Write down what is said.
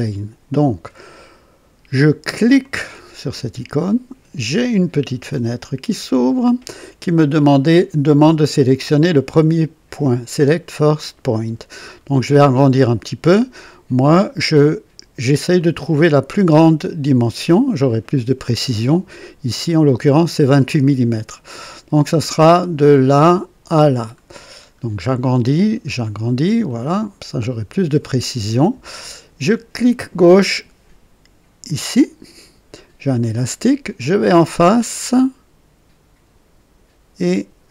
Donc, je clique sur cette icône, j'ai une petite fenêtre qui s'ouvre, qui me demande de sélectionner le premier point, Select First Point. Donc je vais agrandir un petit peu. Moi, j'essaye de trouver la plus grande dimension, j'aurai plus de précision. Ici, en l'occurrence, c'est 28 mm. Donc ça sera de là à là. Donc j'agrandis, voilà, ça j'aurai plus de précision. Je clique gauche ici, j'ai un élastique, je vais en face et